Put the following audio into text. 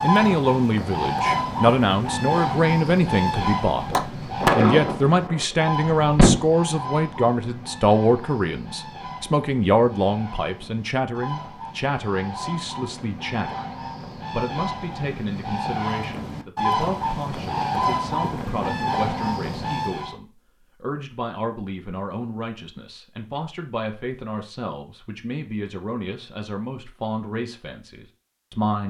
In many a lonely village, not an ounce nor a grain of anything could be bought, and yet there might be standing around scores of white-garmented, stalwart Koreans, smoking yard-long pipes and chattering, ceaselessly chattering. But it must be taken into consideration that the above postulate is itself a product of Western race egoism, urged by our belief in our own righteousness, and fostered by a faith in ourselves which may be as erroneous as our most fond race fancies. Mine